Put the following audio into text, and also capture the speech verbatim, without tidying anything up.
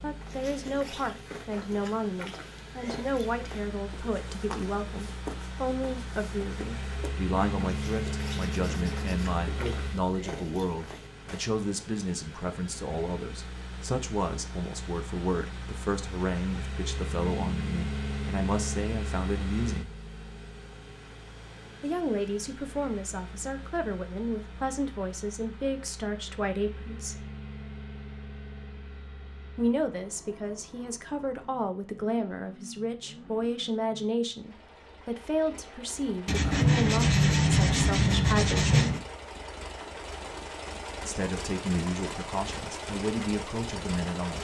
But there is no park, and no monument, and no white-haired old poet to bid you welcome. Only a brewery. Relying on my thrift, my judgment, and my knowledge of the world, I chose this business in preference to all others. Such was, almost word for word, the first harangue with which the fellow honored me, and I must say I found it amusing. The young ladies who perform this office are clever women with pleasant voices and big, starched white aprons. We know this because he has covered all with the glamour of his rich, boyish imagination that failed to perceive the cruel mockery of such selfish pageantry. Instead of taking the usual precautions, I waited the approach of the men-at-arms.